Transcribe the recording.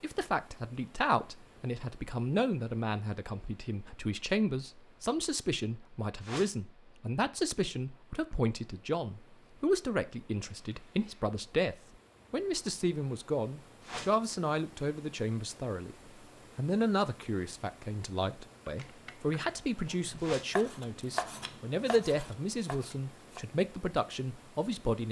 If the fact had leaked out, and it had become known that a man had accompanied him to his chambers, some suspicion might have arisen, and that suspicion would have pointed to John, who was directly interested in his brother's death. When Mr. Stephen was gone, Jarvis and I looked over the chambers thoroughly, and then another curious fact came to light, for he had to be producible at short notice whenever the death of Mrs. Wilson should make the production of his body